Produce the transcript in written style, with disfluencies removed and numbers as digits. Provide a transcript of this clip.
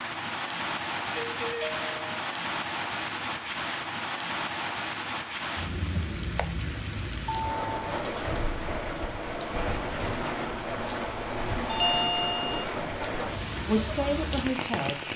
We stayed at the hotel